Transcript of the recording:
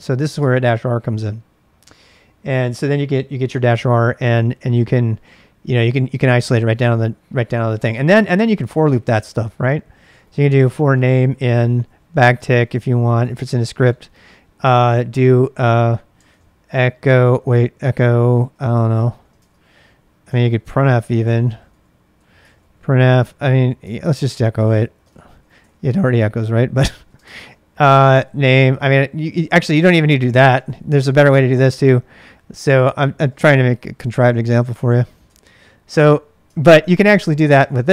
So this is where a -R comes in. And so then you get your -R, and you can, you can isolate it right down on the thing. And then you can for loop that stuff, right? So you can do for name in backtick if you want, if it's in a script. Do echo, I don't know. I mean, you could printf even. Printf, I mean, let's just echo it. It already echoes, right? But name, I mean, actually, you don't even need to do that. There's a better way to do this too. So I'm trying to make a contrived example for you. So, but you can actually do that with this.